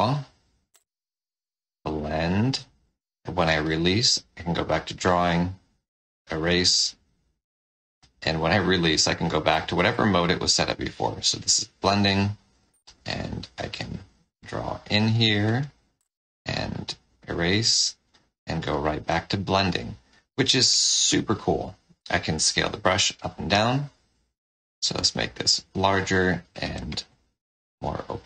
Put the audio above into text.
blend. When I release, I can go back to drawing, erase, and when I release, I can go back to whatever mode it was set up before. So this is blending, and I can draw in here and erase and go right back to blending, which is super cool. I can scale the brush up and down. So let's make this larger and more open.